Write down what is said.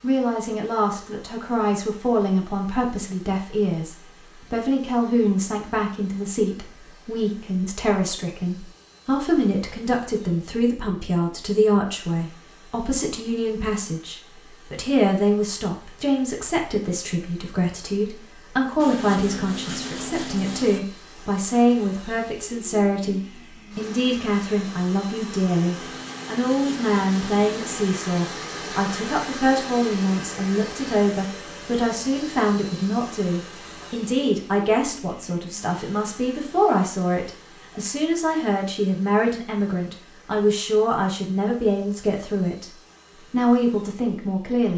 Realizing at last that her cries were falling upon purposely deaf ears, Beverly Calhoun sank back into the seat, weak and terror stricken. Half a minute conducted them through the pump yard to the archway, opposite Union Passage, but here they were stopped. James accepted this tribute of gratitude, unqualified his conscience for accepting it too, by saying with perfect sincerity, "Indeed, Catherine, I love you dearly. An old man playing at seesaw. I took up the first volume once and looked it over, but I soon found it would not do. Indeed, I guessed what sort of stuff it must be before I saw it. As soon as I heard she had married an emigrant, I was sure I should never be able to get through it." Now able to think more clearly,